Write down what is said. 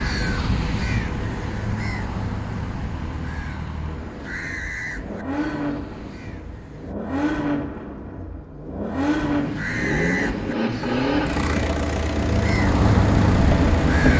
(no speech)